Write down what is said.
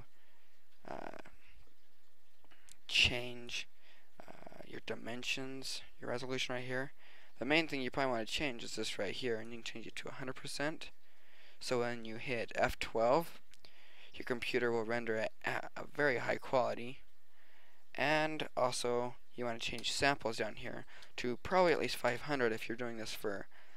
change your dimensions, your resolution right here. The main thing you probably want to change is this right here, and you can change it to 100%. So when you hit F12, your computer will render it at a very high quality. And also you want to change samples down here to probably at least 500 if you're doing this for